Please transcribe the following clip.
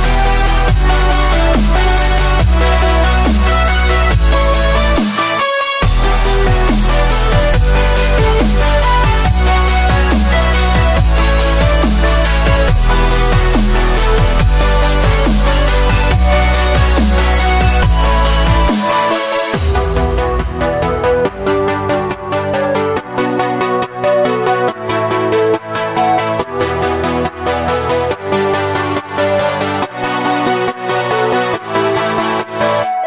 (no speech)